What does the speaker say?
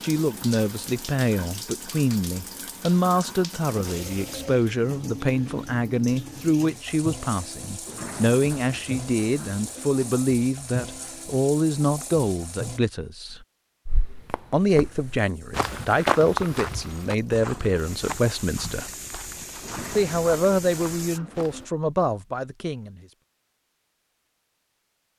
She looked nervously pale, but queenly, and mastered thoroughly the exposure of the painful agony through which she was passing, knowing as she did and fully believed that all is not gold that glitters. On the 8th of January, Dykvelt and Blitzen made their appearance at Westminster. However, they were reinforced from above by the king and his